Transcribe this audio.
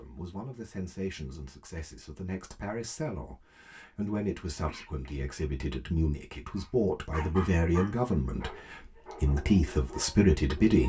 was one of the sensations and successes of the next Paris Salon, and when it was subsequently exhibited at Munich it was bought by the Bavarian government. In the teeth of the spirited bidding,